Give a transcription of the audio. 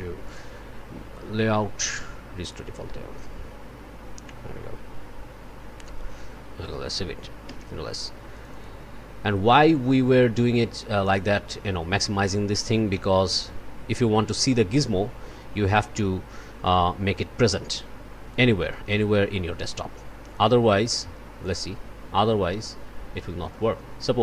layout restore default theorem. There we go. Let's save it. And why we were doing it like that, maximizing this thing, because if you want to see the gizmo, you have to make it present anywhere in your desktop. Otherwise, let's see, it will not work. Suppose